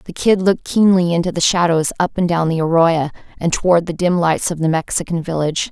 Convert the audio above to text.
The kid looked keenly into the shadows up and down the arroyo and toward the dim lights of the Mexican village.